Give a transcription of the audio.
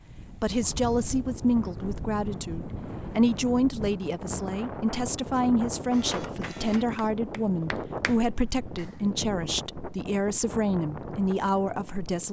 But his jealousy was mingled with gratitude, and he joined Lady Eversleigh in testifying his friendship for the tender hearted woman who had protected and cherished the heiress of Raynham in the hour of her desolation.